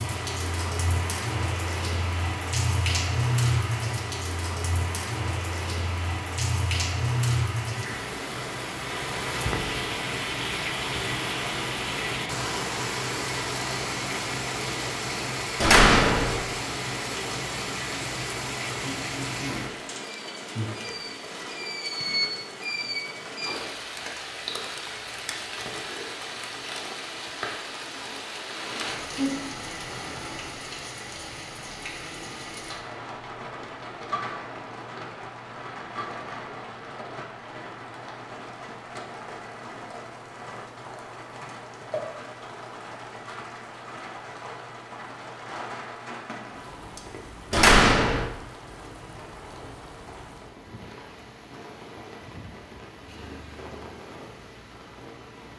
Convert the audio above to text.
(no speech)